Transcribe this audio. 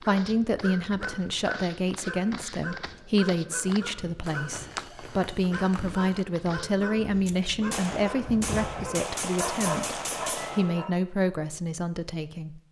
Finding that the inhabitants shut their gates against him, he laid siege to the place, but being unprovided with artillery, ammunition, and everything requisite for the attempt, he made no progress in his undertaking.